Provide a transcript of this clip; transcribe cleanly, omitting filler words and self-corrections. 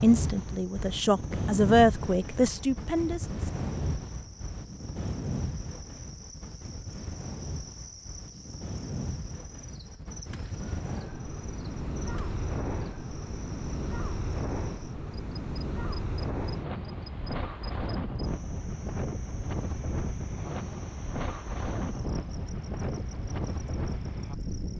Instantly, with a shock as of earthquake, the stupendous